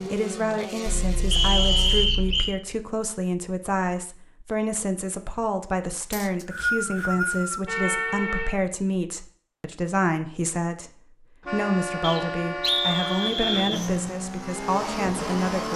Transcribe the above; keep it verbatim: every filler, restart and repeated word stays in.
It is rather Innocence whose eyelids droop when you peer too closely into its eyes, for Innocence is appalled by the stern, accusing glances which it is unprepared to meet. "Such design," he said. "No, Mister Balderby, I have only been a man of business because all chance of another